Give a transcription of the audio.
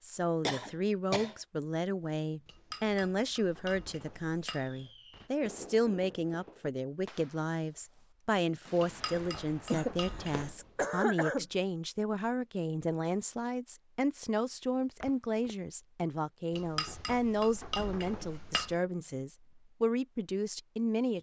So the three rogues were led away, and unless you have heard to the contrary, they are still making up for their wicked lives by enforced diligence at their task. On the exchange there were hurricanes and landslides and snowstorms and glaciers and volcanoes, and those elemental disturbances were reproduced in miniature